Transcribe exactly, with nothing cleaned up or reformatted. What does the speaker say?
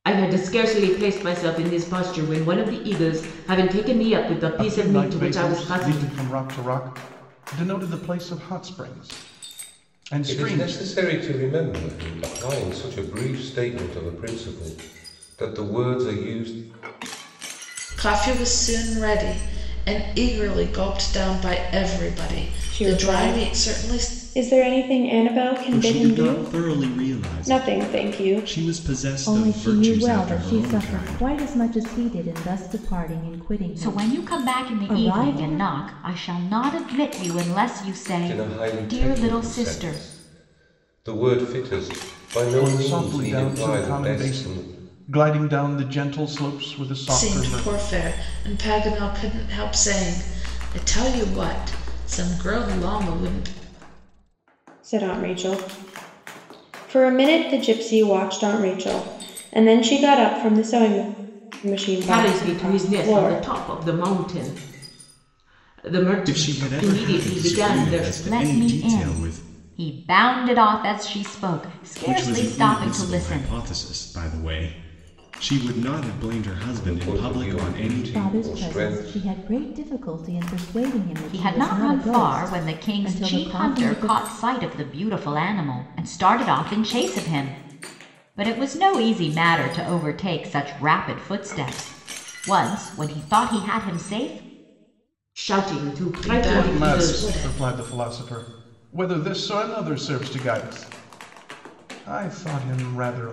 I had scarcely placed myself in this posture when one of the eagles, having taken me up with a piece of meat to which I was fastened from rock to rock, denoted the place of hot springs. And streams. It is necessary to remember, in applying such a brief statement of a principle, that the words are used. Coffee was soon ready, and eagerly gulped down by everybody. She the dry meat certainly... Is there anything Annabelle can bid him do? She did not thoroughly realize Nothing, it. thank you. She was possessed Only of virtues Only she knew well that she suffered kind. quite as much as he did in thus departing and quitting him. So when you come back in the Arriving. evening and knock, I shall not admit you unless you say, Dear little sister. Sense. The word fitters by no means softly down to the common basin, gliding down the gentle slopes with a softer Seemed poor fare, and Paganel couldn't help saying, I tell you what, some grown llama wouldn't... said Aunt Rachel. For a minute the gypsy watched Aunt Rachel, and then she got up from the sewing machine box to his nest on the top of the mountain. The merchant immediately began their let me in. With He bounded off as she spoke, scarcely stopping to listen. Hypothesis, by the way. She would not have blamed her husband in public on any father's presence. She had great difficulty in persuading him that he had not gone far when the king's chief hunter caught sight of the beautiful animal and started off in chase of him. But it was no easy matter to overtake such rapid footsteps. Once, when he thought he had him safe, shouting to frighten the eagles, replied the philosopher, whether this or another serves to guide us. I thought him rather